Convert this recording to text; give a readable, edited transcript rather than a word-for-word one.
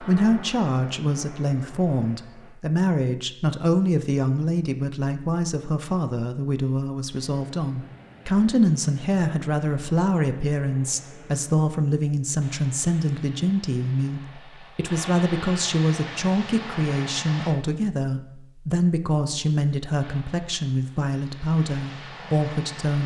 When her charge was at length formed, the marriage not only of the young lady but likewise of her father, the widower, was resolved on. Countenance and hair had rather a flowery appearance, as though from living in some transcendently genteel meal. It was rather because she was a chalky creation altogether, than because she mended her complexion with violet powder, or had turned